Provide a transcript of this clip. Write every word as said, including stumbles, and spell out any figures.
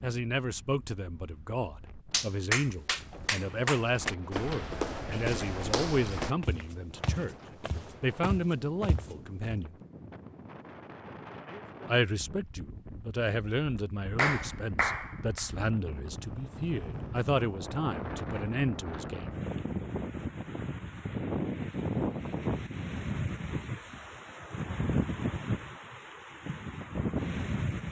Has he never spoke to them but of God, of his angels, and of everlasting glory? And as he was always accompanying them to church, they found him a delightful companion. I respect you, but I have learned at my own expense that slander is to be feared. I thought it was time to put an end to his game.